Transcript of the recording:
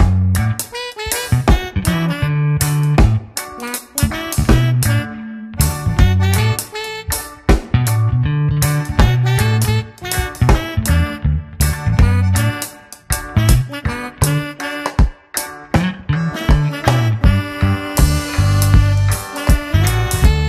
(no speech)